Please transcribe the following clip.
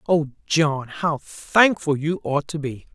Oh, John, how thankful you ought to be.